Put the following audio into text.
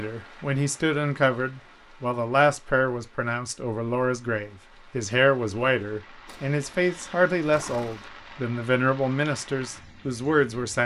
when he stood uncovered while the last prayer was pronounced over Laura's grave. His hair was whiter, and his face hardly less old than the venerable minister's whose words were sounded